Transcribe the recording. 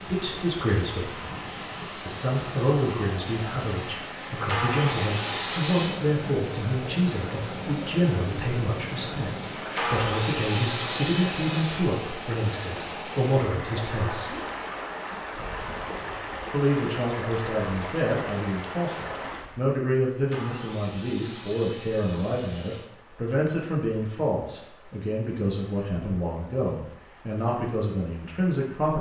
It was Grimsby. The son of old Grimsby Hatheridge, a country gentleman, and one, therefore, to whom Cheesacre would generally pay much respect, but on this occasion he did not even pull up for an instant, or moderate his pace. Believe the child first died in his bed, I believe falsely. No degree of vividness in my belief, or of care in arriving at it, prevents it from being false, again because of what happened long ago, and not because of any intrinsic property